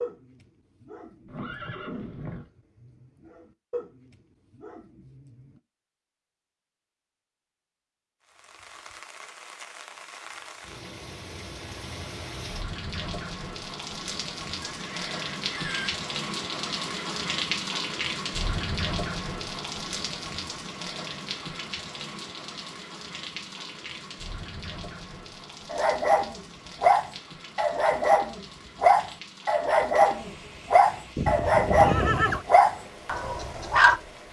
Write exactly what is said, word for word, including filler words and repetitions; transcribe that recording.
(no speech)